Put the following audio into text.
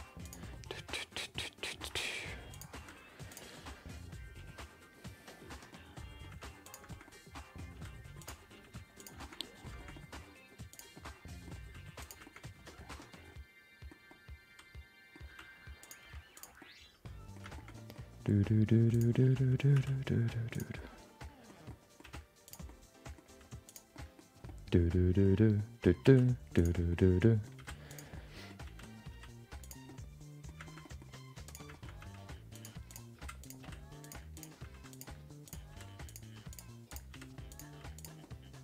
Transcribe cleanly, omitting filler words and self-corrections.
(no speech)